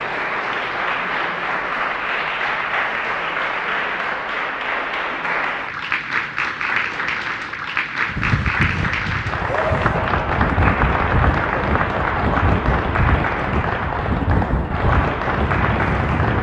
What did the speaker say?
(no speech)